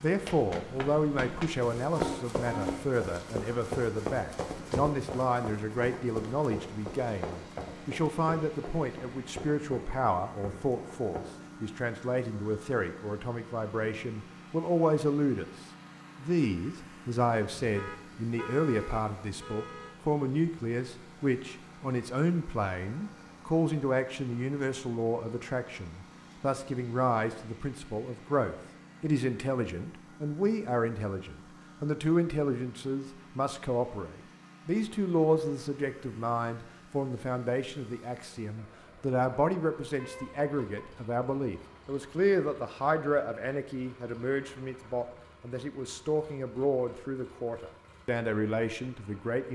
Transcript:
Therefore, although we may push our analysis of matter further and ever further back, and on this line there is a great deal of knowledge to be gained, we shall find that the point at which spiritual power or thought force is translated into etheric or atomic vibration will always elude us. These, as I have said in the earlier part of this book, form a nucleus which, on its own plane, calls into action the universal law of attraction, thus giving rise to the principle of growth. It is intelligent, and we are intelligent, and the two intelligences must cooperate. These two laws of the subjective mind form the foundation of the axiom that our body represents the aggregate of our belief. It was clear that the hydra of anarchy had emerged from its box and that it was stalking abroad through the quarter, and a relation to the great